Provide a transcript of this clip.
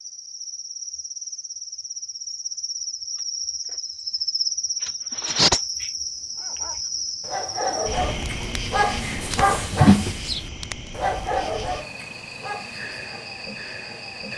(no speech)